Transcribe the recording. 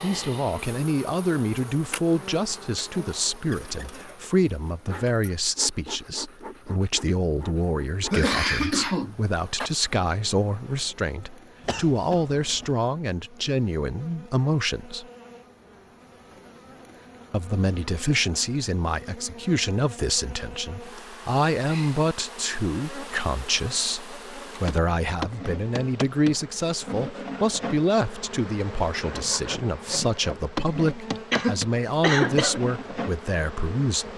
Least of all can any other meter do full justice to the spirit and freedom of the various speeches in which the old warriors give utterance, without disguise or restraint, to all their strong and genuine emotions. Of the many deficiencies in my execution of this intention, I am but too conscious. Whether I have been in any degree successful must be left to the impartial decision of such of the public as may honor this work with their perusal.